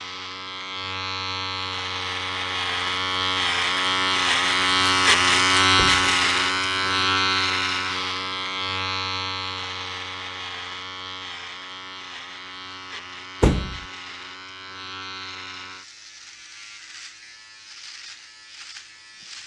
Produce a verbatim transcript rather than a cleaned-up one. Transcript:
(no speech)